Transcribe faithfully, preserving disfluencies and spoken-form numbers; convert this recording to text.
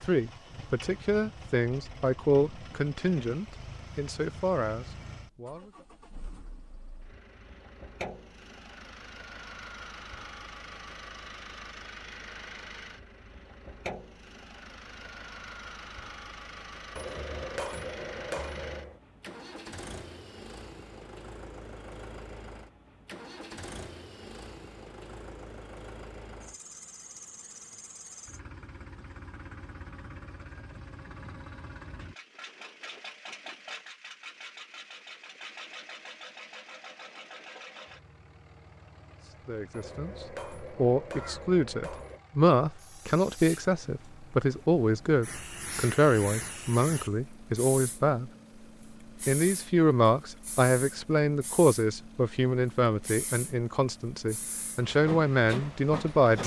three. Particular things I call contingent insofar as, while their existence, or excludes it. Mirth cannot be excessive, but is always good. Contrariwise, melancholy is always bad. In these few remarks, I have explained the causes of human infirmity and inconstancy, and shown why men do not abide